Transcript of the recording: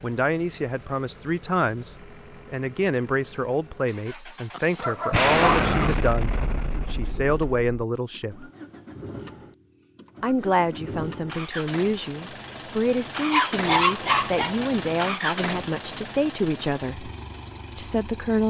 when Dionysia had promised 3 times, and again embraced her old playmate and thanked her for all that she had done, she sailed away in the little ship. I'm glad you found something to amuse you, for it seems to me that you and Dale haven't had much to say to each other, said the Colonel.